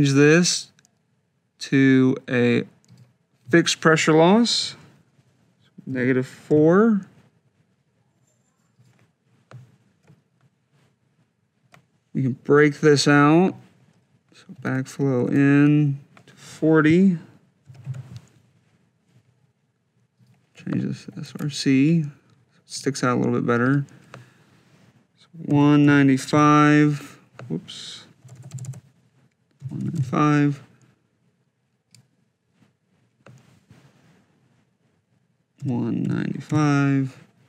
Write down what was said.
Use this to a fixed pressure loss, -4. You can break this out. So backflow in to 40. Change this to SRC. So it sticks out a little bit better. So 195. Whoops. 195. 195.